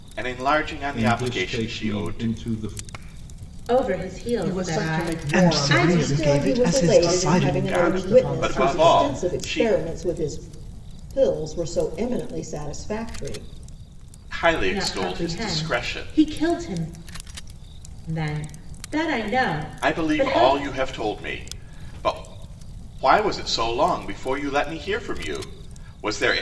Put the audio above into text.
and enlarging on the obligation she owed over his heels. He was sent to make more observations, David, as his decided but above all, extensive experiments with his pills were so eminently satisfactory. Highly extolled his discretion. He killed him. Then, that I know. I believe all you have told me. But why was it so long before you let me hear from you? Was there